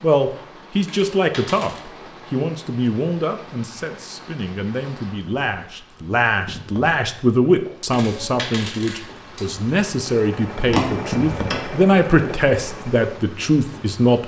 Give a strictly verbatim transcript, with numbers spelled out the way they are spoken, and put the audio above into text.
Well, he's just like a top. He wants to be wound up and set spinning and then to be lashed, lashed, lashed with a whip. Some of sufferings which was necessary to pay for truth. Then I protest that the truth is not